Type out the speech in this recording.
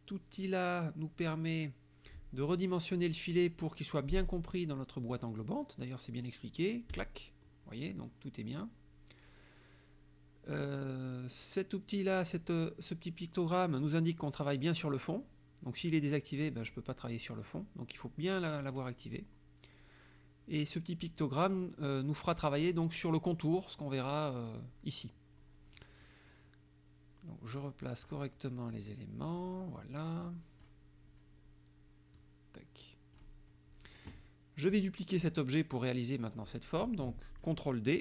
Cet outil-là nous permet de redimensionner le filet pour qu'il soit bien compris dans notre boîte englobante. D'ailleurs, c'est bien expliqué. Clac. Vous voyez, donc tout est bien. Cet outil-là, ce petit pictogramme nous indique qu'on travaille bien sur le fond. Donc s'il est désactivé, ben, je ne peux pas travailler sur le fond. Donc il faut bien l'avoir activé. Et ce petit pictogramme nous fera travailler donc sur le contour, ce qu'on verra ici. Donc je replace correctement les éléments. Voilà. Tac. Je vais dupliquer cet objet pour réaliser maintenant cette forme. Donc CTRL D.